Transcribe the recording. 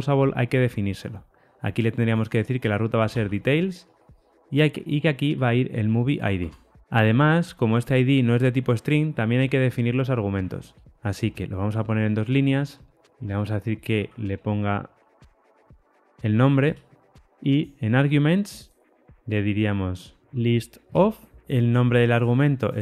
usable hay que definírselo. Aquí le tendríamos que decir que la ruta va a ser details y que aquí va a ir el movie ID. Además, como este ID no es de tipo string, también hay que definir los argumentos. Así que lo vamos a poner en 2 líneas y le vamos a decir que le ponga el nombre y en arguments le diríamos list of, el nombre del argumento